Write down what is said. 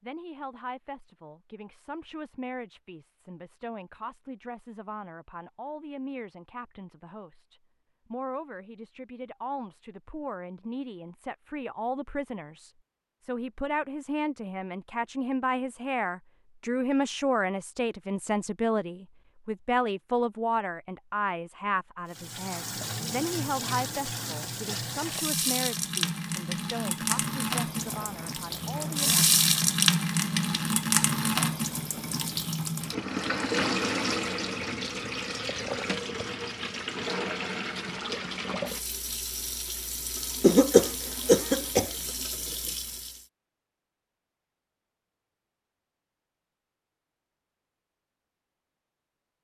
Then he held high festival, giving sumptuous marriage feasts and bestowing costly dresses of honor upon all the emirs and captains of the host. Moreover, he distributed alms to the poor and needy and set free all the prisoners. So he put out his hand to him, and catching him by his hair, drew him ashore in a state of insensibility, with belly full of water and eyes half out of his head. Then he held high festival, giving sumptuous marriage feasts and bestowing costly dresses of honor upon all the emirs.